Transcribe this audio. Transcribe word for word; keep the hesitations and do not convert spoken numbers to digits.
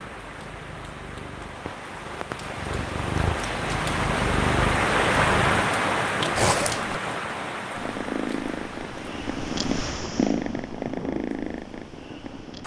(no speech)